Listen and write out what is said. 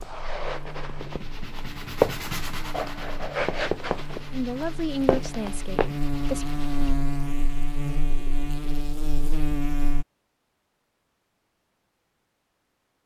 And the lovely English landscape.